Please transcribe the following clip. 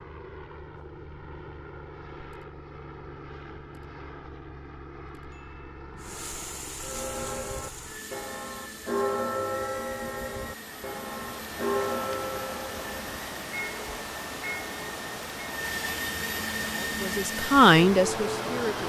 Was as kind as her spirit